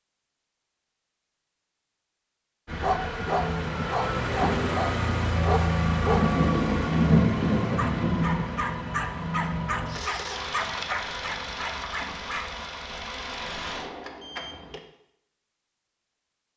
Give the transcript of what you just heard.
(no speech)